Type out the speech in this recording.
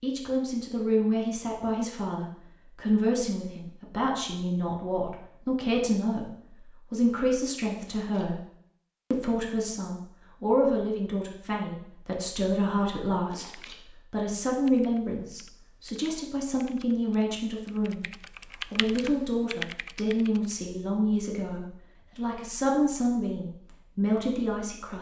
each glimpse into the room where he sat by his father, conversing with him about she knew not what, nor cared to know, was increased of strength to her. The thought of her son, or of her living daughter Fanny, that stirred her heart at last, but a sudden remembrance, suggested by something in the arrangement of the room, of a little daughter dead in infancy long years ago, that like a sudden sunbeam melted the icy crust